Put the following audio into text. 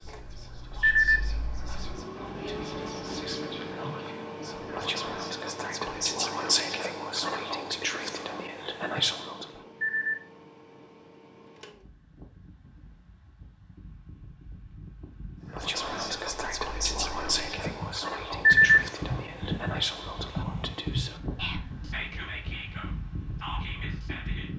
I just realized because that's why since you won't say anything was waiting to drift it on the end, and I shall not. I just realized because that's why since you won't say anything was waiting to drift it on the end, and I shall not allow him to do so. Hey, go. Our game is ended.